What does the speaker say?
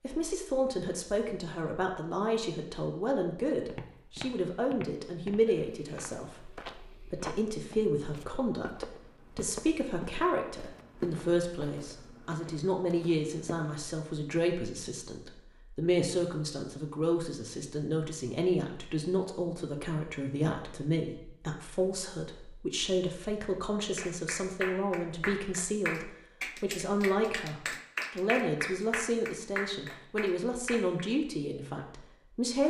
If Mrs. Thornton had spoken to her about the lie she had told, well and good. She would have owned it and humiliated herself. But to interfere with her conduct, to speak of her character, in the first place, as it is not many years since I myself was a draper's assistant, the mere circumstance of a grocer's assistant noticing any act does not alter the character of the act to me. That falsehood, which showed a fatal consciousness of something wrong and to be concealed, which was unlike her. Leonard's was last seen at the station, when he was last seen on duty, in fact. Miss Hay